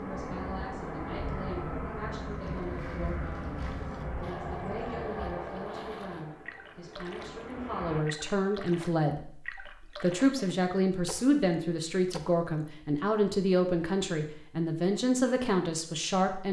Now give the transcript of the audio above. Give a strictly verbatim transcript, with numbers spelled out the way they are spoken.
Followers turned and fled. The troops of Jacqueline pursued them through the streets of Gorkum and out into the open country, and the vengeance of the Countess was sharp and